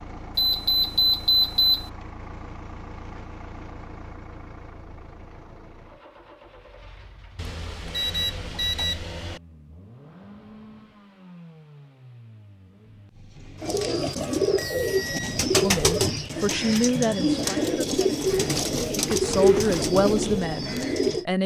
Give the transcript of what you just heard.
For she knew that in spite of the pedigree, she could soldier as well as the men.